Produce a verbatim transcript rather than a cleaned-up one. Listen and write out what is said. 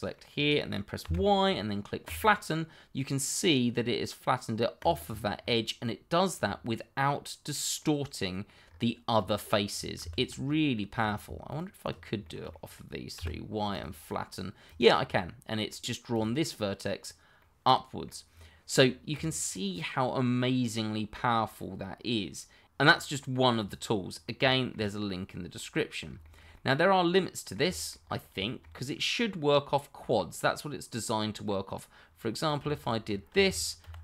select here and then press Y and then click flatten, you can see that it has flattened it off of that edge, and it does that without distorting the other faces. It's really powerful. I wonder if I could do it off of these three, Y and flatten. Yeah, I can, and it's just drawn this vertex upwards. So you can see how amazingly powerful that is. And that's just one of the tools. Again, there's a link in the description. Now, there are limits to this, I think, because it should work off quads. That's what it's designed to work off. For example, if I did this